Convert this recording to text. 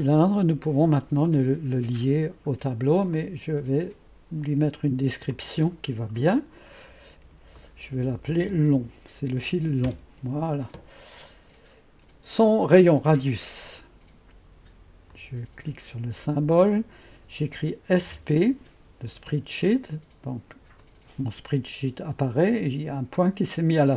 cylindre, nous pouvons maintenant le lier au tableau, mais je vais lui mettre une description qui va bien. Je vais l'appeler long, c'est le fil long, voilà. Son rayon radius, je clique sur le symbole, j'écris SP de spreadsheet, donc mon spreadsheet apparaît et il y a un point qui s'est mis à la